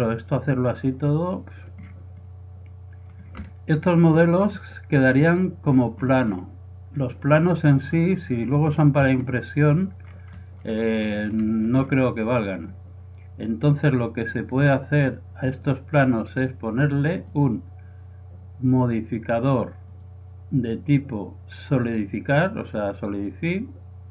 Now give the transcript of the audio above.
Pero esto hacerlo así todo, estos modelos quedarían como plano. Los planos en sí, si luego son para impresión, no creo que valgan. Entonces lo que se puede hacer a estos planos es ponerle un modificador de tipo solidificar, o sea, solidify,